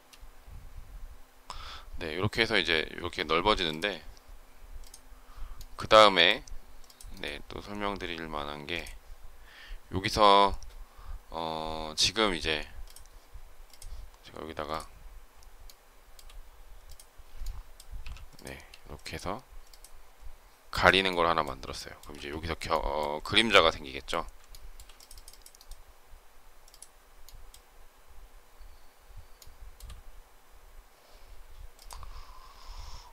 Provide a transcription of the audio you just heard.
네, 이렇게 해서 이제 이렇게 넓어지는데, 그 다음에 네, 또 설명드릴 만한 게 여기서 지금 이제 제가 여기다가 네, 이렇게 해서 가리는 걸 하나 만들었어요. 그럼 이제 여기서 그림자가 생기겠죠.